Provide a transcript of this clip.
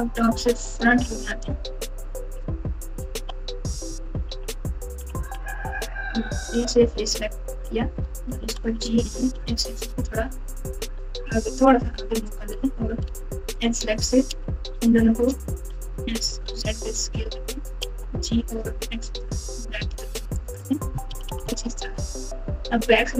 process running. इसे face lag किया, इसको जी एक्स थोड़ा आगे थोड़ा सा आगे कर लेते हैं और एक्स लेग से इन दोनों को एक्स जेड पे स्केल करते हैं, जी और एक्स ब्लैक करते हैं इस तरह। अब बैक